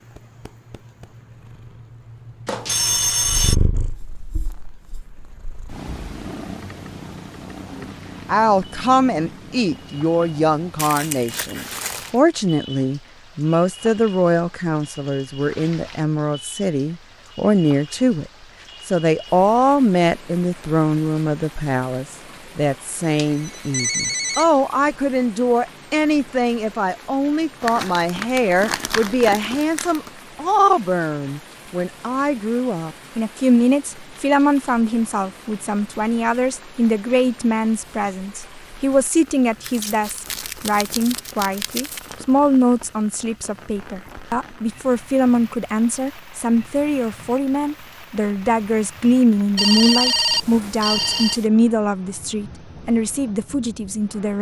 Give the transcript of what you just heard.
I'll come and eat your young carnation. Fortunately, most of the royal counselors were in the Emerald City or near to it, so they all met in the throne room of the palace that same evening. Oh, I could endure anything if I only thought my hair would be a handsome auburn when I grew up. In a few minutes, Philemon found himself with some 20 others in the great man's presence. He was sitting at his desk, writing quietly small notes on slips of paper. Before Philemon could answer, some 30 or 40 men, their daggers gleaming in the moonlight, moved out into the middle of the street and received the fugitives into their